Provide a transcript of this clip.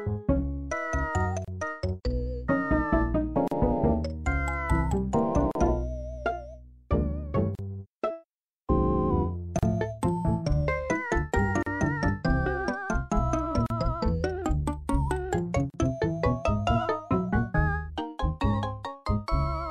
(no speech)